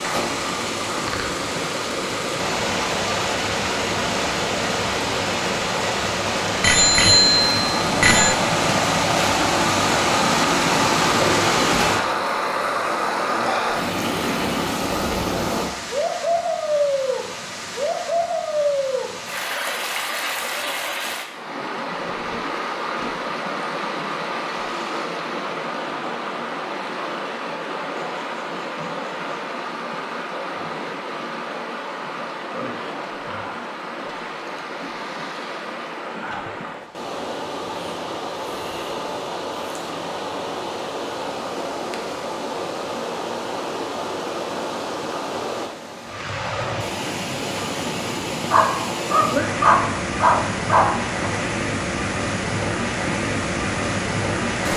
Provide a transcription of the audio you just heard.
(no speech)